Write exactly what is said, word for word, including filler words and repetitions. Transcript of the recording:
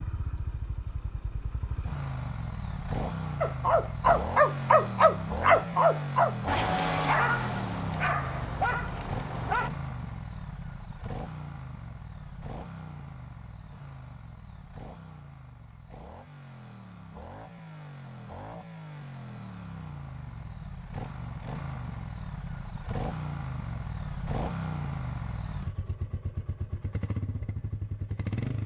(no speech)